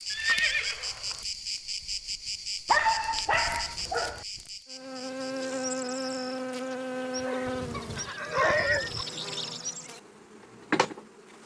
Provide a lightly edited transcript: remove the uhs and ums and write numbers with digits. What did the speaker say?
(no speech)